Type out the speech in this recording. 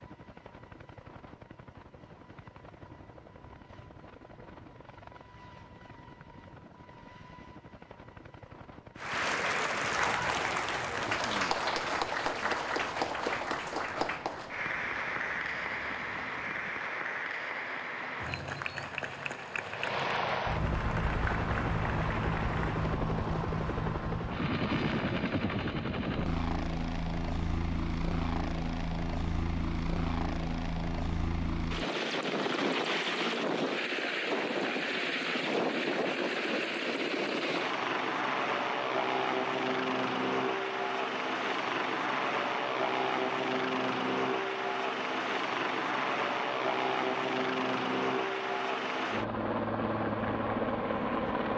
(no speech)